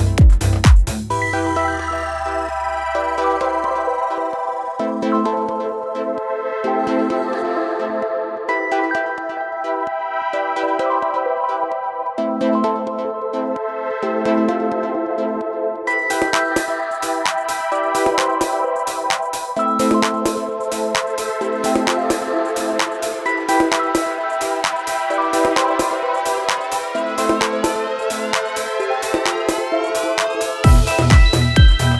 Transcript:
(no speech)